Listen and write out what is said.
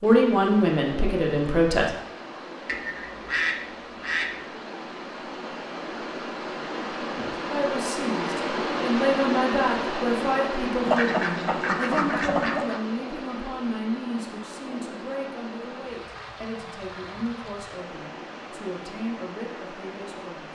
41 women picketed in protest. I was seized and laid on my back where 5 people held me. I then called women, leaping upon my knees, which seemed to break under the weight, and to take the only course open, to obtain a writ of habeas corpus.